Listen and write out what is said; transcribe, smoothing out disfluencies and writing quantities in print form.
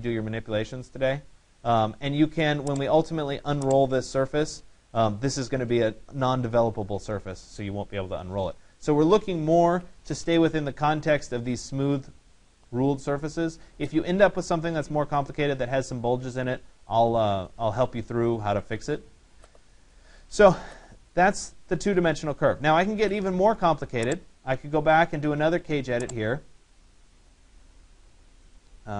do your manipulations today. And you can, when we ultimately unroll this surface, this is going to be a non-developable surface, so you won't be able to unroll it. So we're looking more to stay within the context of these smooth, ruled surfaces. If you end up with something that's more complicated, that has some bulges in it, I'll help you through how to fix it. So that's the two-dimensional curve. Now I can get even more complicated. I could go back and do another cage edit here.